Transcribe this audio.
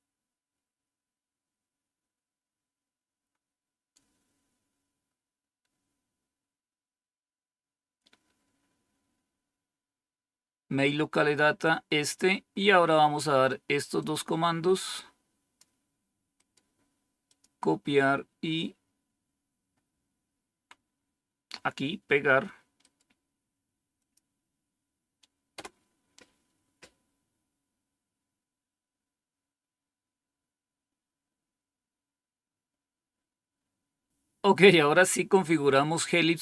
mail locale data y ahora vamos a dar estos dos comandos, copiar y aquí pegar. Ok, ahora sí configuramos Helix